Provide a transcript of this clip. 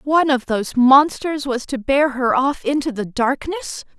One of those monsters was to bear her off into the darkness?